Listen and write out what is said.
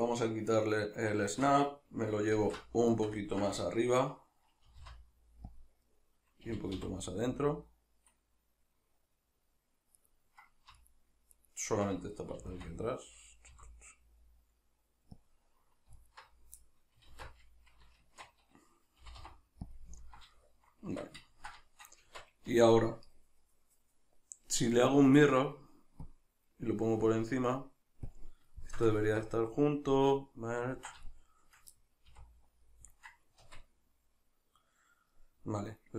Vamos a quitarle el snap, me lo llevo un poquito más arriba y un poquito más adentro. Solamente esta parte de aquí atrás. Vale. Y ahora, si le hago un mirror y lo pongo por encima, esto debería estar junto, merge. Vale.